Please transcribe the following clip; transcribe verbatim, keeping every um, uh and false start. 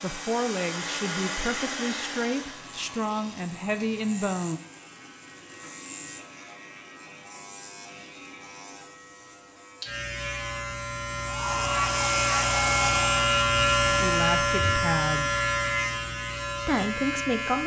The forelegs should be perfectly straight, strong, and heavy in bone. Elastic pads. Time things may come